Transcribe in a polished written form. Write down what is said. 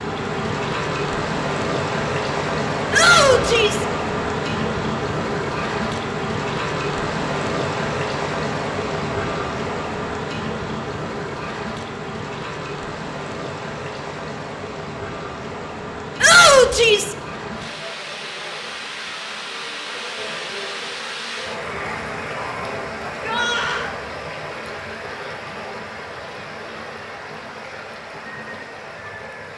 Oh, jeez! Oh, jeez!